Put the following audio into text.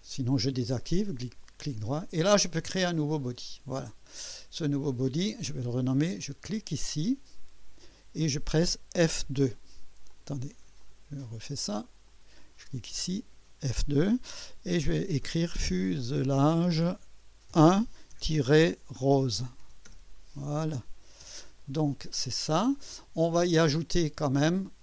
Sinon, je désactive, clic droit. Et là, je peux créer un nouveau body. Voilà. Ce nouveau body, je vais le renommer. Je clique ici et je presse F2. Attendez, je refais ça. Je clique ici, F2. Et je vais écrire fuselage 1-rose. Voilà. Donc, c'est ça. On va y ajouter quand même